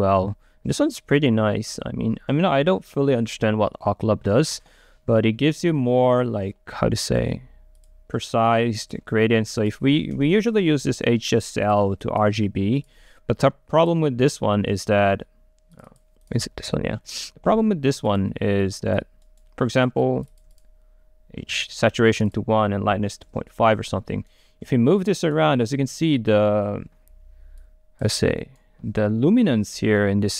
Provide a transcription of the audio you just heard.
well. This one's pretty nice. I mean, I don't fully understand what Oculub does, but it gives you more, like, how to say, precise gradients. So if we usually use this HSL to RGB, but the problem with this one is that, is it this one? Yeah. The problem with this one is that, for example, saturation to 1 and lightness to 0.5 or something. If you move this around, as you can see, the luminance here in this